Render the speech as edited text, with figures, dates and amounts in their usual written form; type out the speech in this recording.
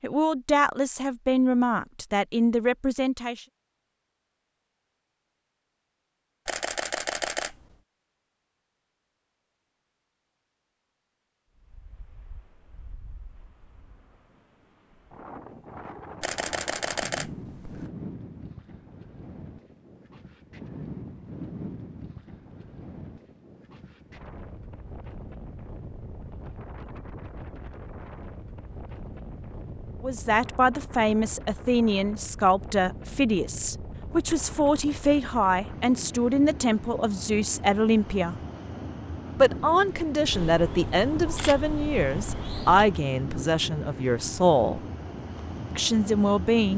It will doubtless have been remarked that in the representation was that by the famous Athenian sculptor Phidias, which was 40 feet high and stood in the temple of Zeus at Olympia. But on condition that at the end of 7 years, I gain possession of your soul, actions and well-being,